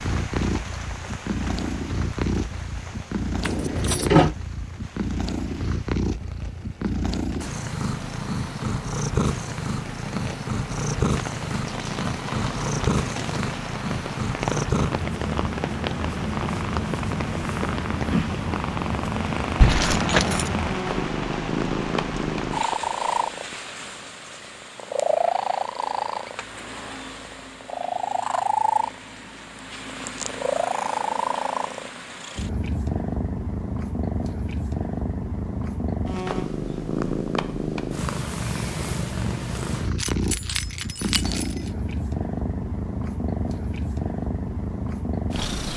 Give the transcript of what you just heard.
(no speech)